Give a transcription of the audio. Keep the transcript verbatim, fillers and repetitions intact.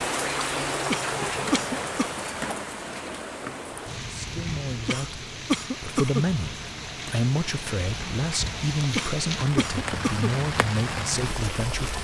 Still more yet, for the many, I am much afraid lest even the present undertaking be more than may safely venture